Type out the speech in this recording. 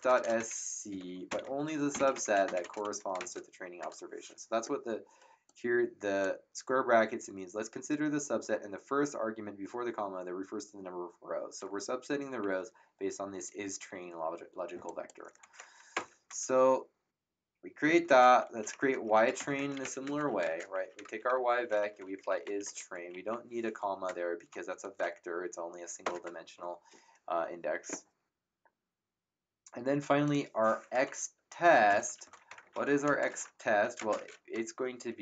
.sc, but only the subset that corresponds to the training observation. So that's what the square brackets means. Let's consider the subset, and the first argument before the comma that refers to the number of rows. So we're subsetting the rows based on this is training logical vector. So we create that. Let's create y train in a similar way, right? We take our y vec and we apply is train. We don't need a comma there because that's a vector. It's only a single dimensional index. And then finally our x test. What is our x test? Well, it's going to be